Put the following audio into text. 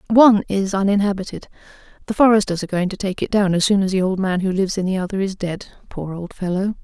One is uninhabited. The foresters are going to take it down as soon as the old man who lives in the other is dead, poor old fellow.